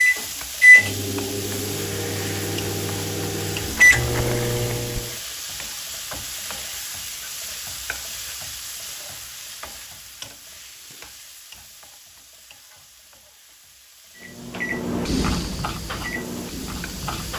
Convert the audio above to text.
(no speech)